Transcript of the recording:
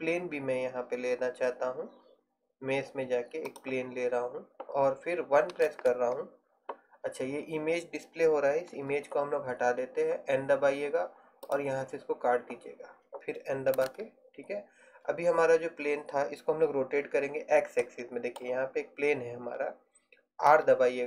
Plane भी मैं यहाँ पे लेना चाहता हूँ। मैं इसमें जाके एक प्लेन ले रहा हूँ और फिर 1 प्रेस कर रहा हूँ। अच्छा, ये इमेज डिस्प्ले हो रहा है, इस इमेज को हम लोग हटा देते हैं। एन दबाइएगा और यहाँ से इसको काट दीजिएगा, फिर एन दबा के, ठीक है। अभी हमारा जो प्लेन था इसको हम लोग रोटेट करेंगे एक्स एक्सिस में। देखिए यहाँ पे एक प्लेन है हमारा, आर दबाइएगा।